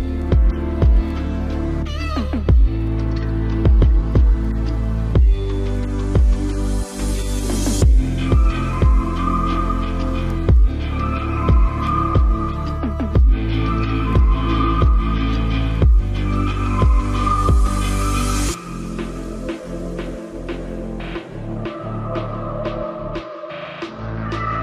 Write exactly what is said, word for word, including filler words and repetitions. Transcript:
(no speech)